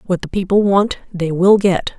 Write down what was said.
What the people want, they will get.